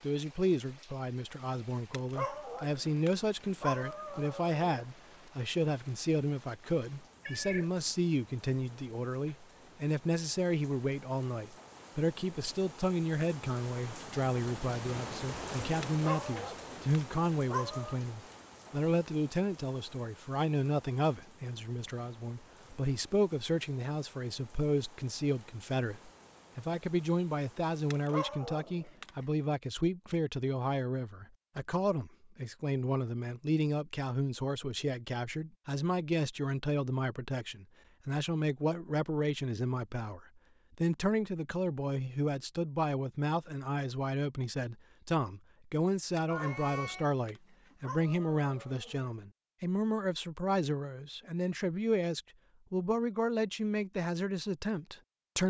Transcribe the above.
"Do as you please," replied Mr. Osborne coldly. "I have seen no such Confederate, but if I had, I should have concealed him if I could." "He said he must see you," continued the orderly, "and if necessary he would wait all night." "Better keep a still tongue in your head, Conway," dryly replied the officer. "And Captain Matthews," to whom Conway was complaining. "Better let the lieutenant tell the story, for I know nothing of it," answered Mr. Osborne. "But he spoke of searching the house for a supposed concealed Confederate. If I could be joined by 1,000 when I reach Kentucky, I believe I could sweep clear to the Ohio River." "I caught him!" exclaimed one of the men, leading up Calhoun's horse which he had captured. "As my guest you are entitled to my protection, and I shall make what reparation is in my power." Then turning to the colored boy who had stood by with mouth and eyes wide open, he said, "Tom, go and saddle and bridle Starlight, and bring him around for this gentleman." A murmur of surprise arose, and then Trabue asked, "Will Beauregard let you make the hazardous attempt?"